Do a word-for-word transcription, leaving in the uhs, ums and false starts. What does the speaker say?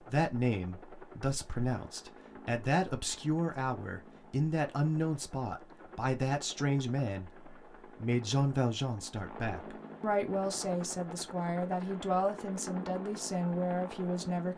That name, thus pronounced, at that obscure hour, in that unknown spot, by that strange man, made Jean Valjean start back. Right well say, said the squire, that he dwelleth in some deadly sin whereof he was never